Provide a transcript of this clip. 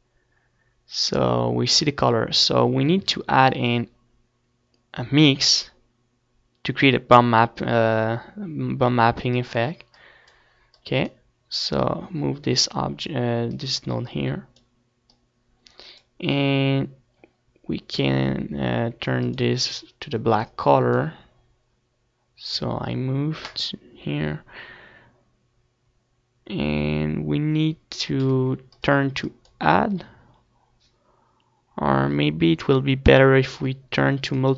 So we see the color. So we need to add in a mix to create a bump mapping effect. Okay, so move this object, this node here, and we can turn this to the black color. So I moved here, and we need to turn to add, or maybe it will be better if we turn to multiply.